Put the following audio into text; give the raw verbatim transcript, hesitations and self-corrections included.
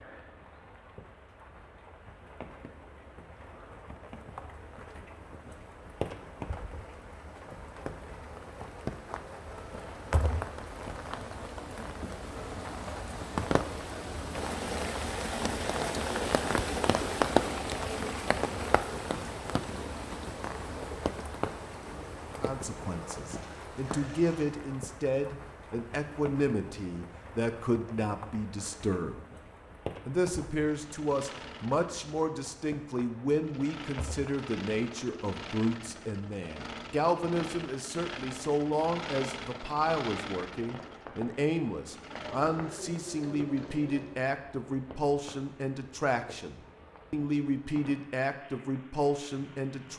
Consequences, and to give it instead an equanimity that could not be disturbed. And this appears to us much more distinctly when we consider the nature of brutes and man. Galvanism is certainly, so long as the pile is working, an aimless, unceasingly repeated act of repulsion and attraction. Repeated act of repulsion and attraction.